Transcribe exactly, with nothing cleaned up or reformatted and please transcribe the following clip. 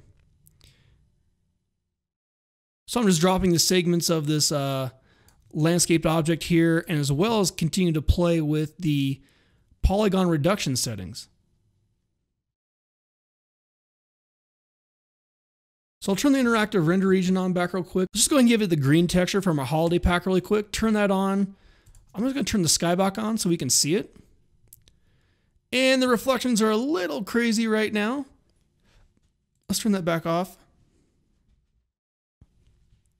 So I'm just dropping the segments of this uh, landscaped object here, and as well as continue to play with the polygon reduction settings. So I'll turn the interactive render region on back real quick. Just go ahead and give it the green texture from our holiday pack really quick. Turn that on. I'm just going to turn the sky back on so we can see it. And the reflections are a little crazy right now. Let's turn that back off.